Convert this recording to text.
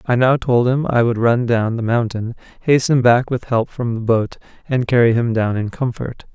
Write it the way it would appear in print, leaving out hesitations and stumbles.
I now told him I would run down the mountain, hasten back with help from the boat, and carry him down in comfort.